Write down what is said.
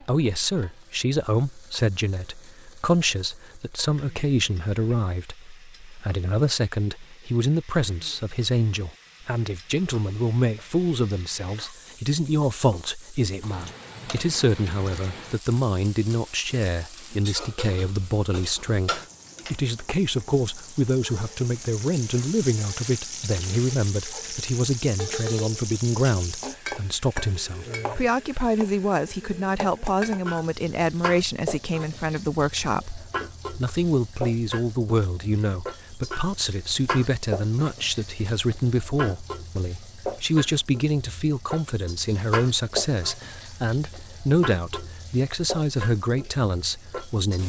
"Oh yes, sir, she's at home," said Jeanette, conscious that some occasion had arrived; and in another second he was in the presence of his angel. "And if gentlemen will make fools of themselves, it isn't your fault, is it, ma'am?" It is certain, however, that the mind did not share in this decay of the bodily strength. "It is the case, of course, with those who have to make their rent and living out of it." Then he remembered that he was again treading on forbidden ground, and stopped himself. Preoccupied as he was, he could not help pausing a moment in admiration as he came in front of the workshop. "Nothing will please all the world, you know, but parts of it suit me better than much that he has written before." She was just beginning to feel confidence in her own success, and, no doubt, the exercise of her great talents was an